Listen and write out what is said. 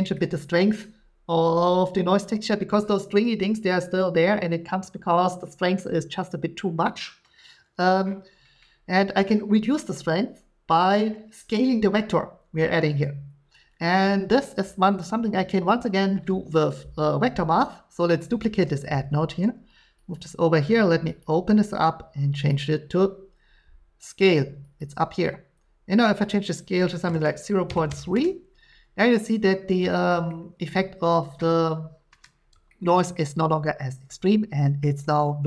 a bit the strength of the noise texture, because those stringy things, they are still there, and it comes because the strength is just a bit too much. And I can reduce the strength by scaling the vector we're adding here. And this is something I can once again do with vector math. So let's duplicate this add node here. Move this over here. Let me open this up and change it to scale. It's up here. And now if I change the scale to something like 0.3, now you see that the effect of the noise is no longer as extreme, and it's now